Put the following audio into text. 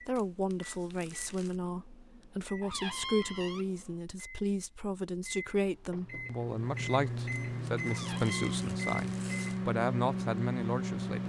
They're a wonderful race, women are, and for what inscrutable reason it has pleased Providence to create them. Well, and much liked, said Mrs. Bensusan, sighing, but I have not had many lordship lately.